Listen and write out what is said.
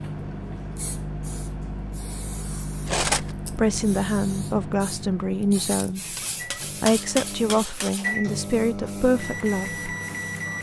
Pressing the hand of Glastonbury in his own, I accept your offering in the spirit of perfect love.